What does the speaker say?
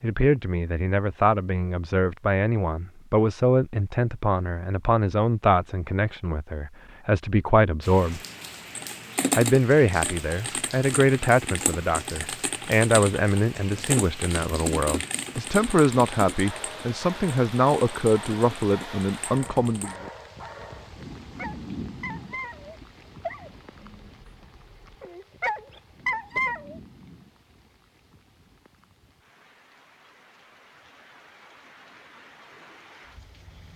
It appeared to me that he never thought of being observed by anyone, but was so intent upon her and upon his own thoughts in connection with her as to be quite absorbed. I'd been very happy there. I had a great attachment for the doctor, and I was eminent and distinguished in that little world. His temper is not happy, and something has now occurred to ruffle it in an uncommonly...